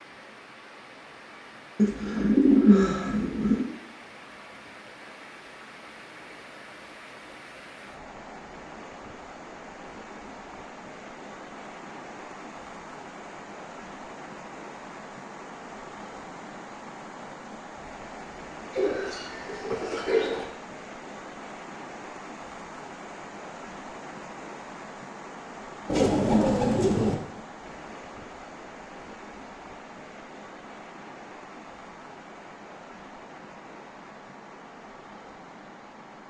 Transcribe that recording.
(no speech)